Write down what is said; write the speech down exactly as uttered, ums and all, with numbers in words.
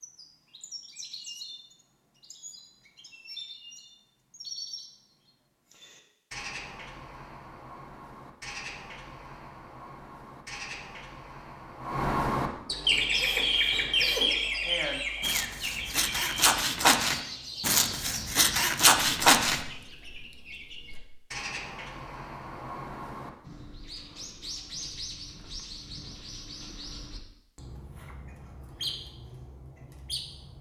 (no speech)